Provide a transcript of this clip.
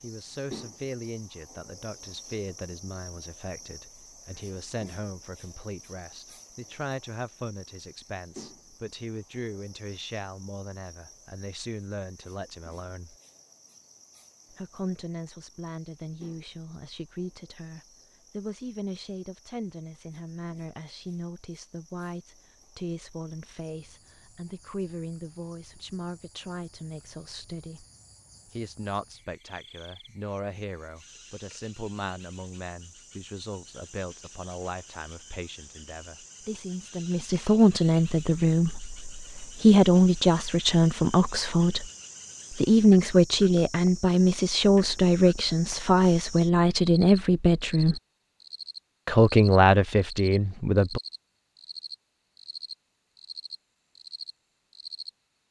He was so severely injured that the doctors feared that his mind was affected, and he was sent home for complete rest. They tried to have fun at his expense, but he withdrew into his shell more than ever, and they soon learned to let him alone. Her countenance was blander than usual as she greeted her. There was even a shade of tenderness in her manner as she noticed the white, tear-swollen face and the quiver in the voice which Margaret tried to make so steady. He is not spectacular, nor a hero, but a simple man among men, whose results are built upon a lifetime of patient endeavour. This instant Mr. Thornton entered the room. He had only just returned from Oxford. The evenings were chilly, and by Mrs. Shaw's directions, fires were lighted in every bedroom. Culking lad of 15, with a